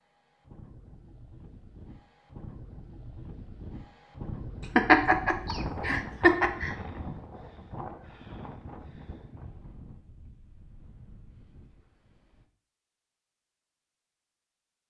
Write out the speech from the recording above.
(no speech)